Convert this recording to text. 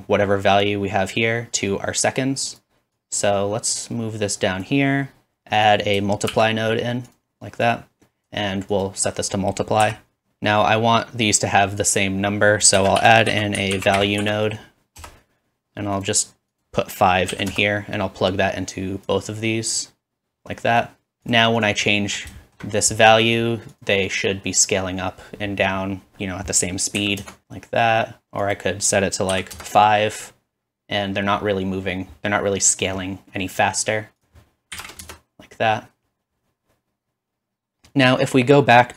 whatever value we have here to our seconds. So let's move this down here, add a multiply node in like that, and we'll set this to multiply. Now I want these to have the same number, so I'll add in a value node, and I'll just put 5 in here, and I'll plug that into both of these like that. Now when I change this value, they should be scaling up and down, you know, at the same speed like that. Or I could set it to like 5, and they're not really moving. They're not really scaling any faster like that. Now, if we go back